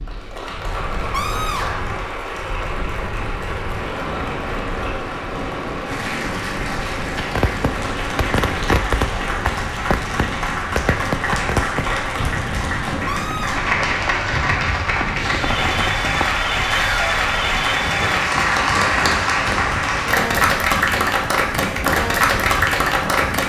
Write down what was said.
(no speech)